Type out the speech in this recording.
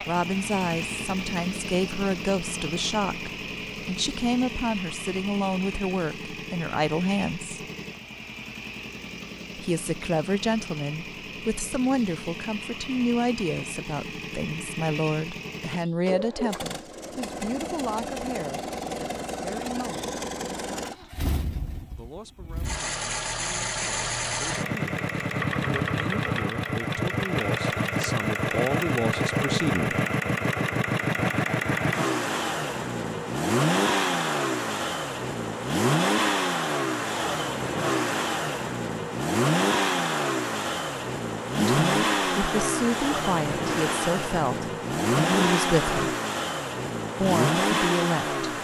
Robin's eyes sometimes gave her a ghost of a shock, and she came upon her sitting alone with her work in her idle hands. He is a clever gentleman, with some wonderful comforting new ideas about things, my lord. Henrietta Temple, his beautiful lock of hair at this very moment. The lost around total loss of the sum of all the losses preceding. With the soothing quiet he had so felt, he was with her, born to be elect.